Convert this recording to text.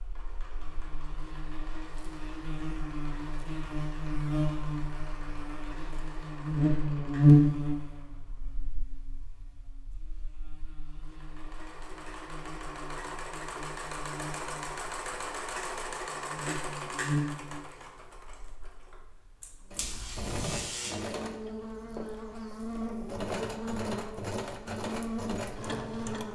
(no speech)